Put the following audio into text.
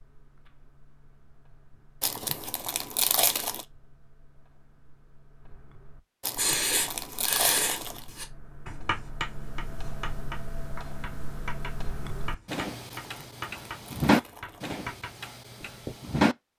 (no speech)